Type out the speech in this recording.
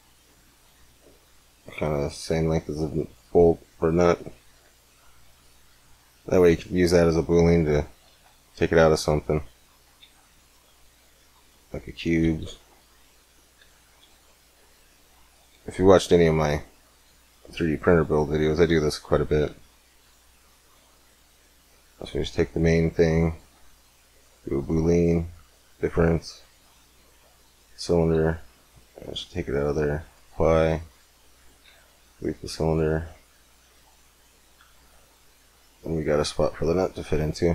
kind of the same length as a bolt or nut. That way you can use that as a boolean to take it out of something, like a cube. If you watched any of my 3D printer build videos, I do this quite a bit. So you just take the main thing, do a boolean difference, cylinder, and just take it out of there, apply, delete the cylinder, and we got a spot for the nut to fit into.